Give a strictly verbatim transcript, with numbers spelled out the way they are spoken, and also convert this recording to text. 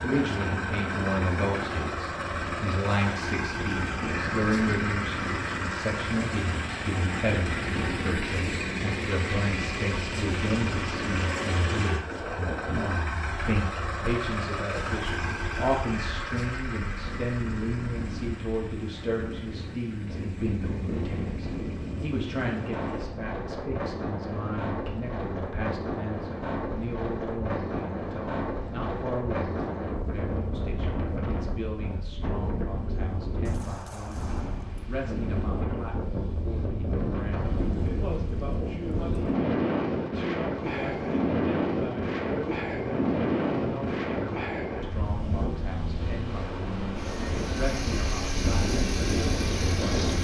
Originally came from one of the Gulf states. These lank six feet, slurring rhythms, sectional beats, giving heaven to the thirteen, and their blank space to a dangerous sweet and blue, and calm, faint, patience of adaptation, often strained and extending leniency toward the disturbed misdeeds and bingo routines. He was trying to get this facts fixed in his mind, connected with past events of the old world not far away from the railroad station, but it's building a strong box house ten blocks long, resting upon the platform before the ground. It was about you, money, strong box house ten blocks long, resting upon the platform.